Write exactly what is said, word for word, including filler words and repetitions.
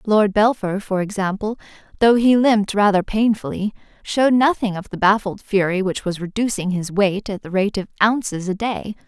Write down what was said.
Lord Belpher, for example, though he limped rather painfully, showed nothing of the baffled fury which was reducing his weight at the rate of ounces a day.